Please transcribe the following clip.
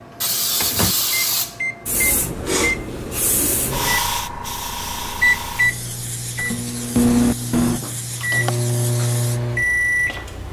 (no speech)